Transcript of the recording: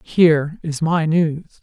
Here is my news.